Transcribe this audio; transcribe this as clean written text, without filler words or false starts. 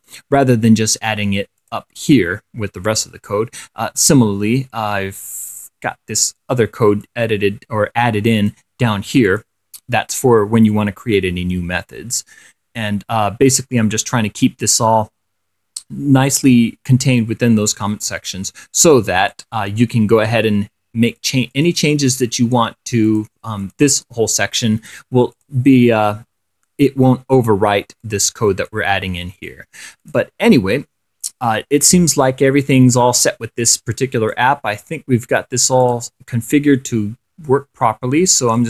rather than just adding it up here with the rest of the code. Similarly, I've got this other code edited or added in down here. That's for when you want to create any new methods. And basically, I'm just trying to keep this all nicely contained within those comment sections so that you can go ahead and make any changes that you want to this whole section. Will be it won't overwrite this code that we're adding in here. But anyway, it seems like everything's all set with this particular app. I think we've got this all configured to work properly, so I'm just